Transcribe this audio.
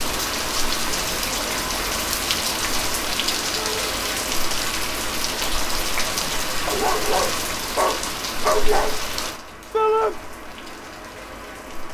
Philip!